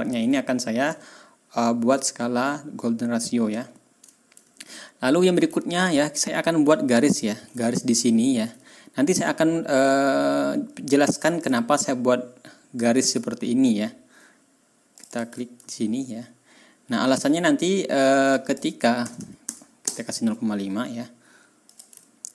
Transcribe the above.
Ini akan saya buat skala golden ratio ya. Lalu yang berikutnya ya, saya akan buat garis ya, garis di sini ya. Nanti saya akan jelaskan kenapa saya buat garis seperti ini ya. Kita klik di sini ya. Nah, alasannya nanti ketika kita kasih 0,5 ya.